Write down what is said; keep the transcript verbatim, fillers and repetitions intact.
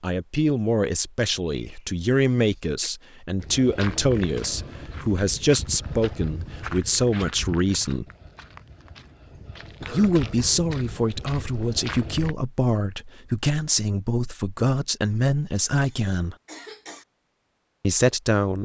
I appeal more especially to Eurymachus and to Antonius, who has just spoken with so much reason. You will be sorry for it afterwards if you kill a bard who can sing both for gods and men as I can. He sat down